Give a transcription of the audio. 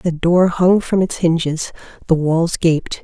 The door hung from its hinges, the walls gaped,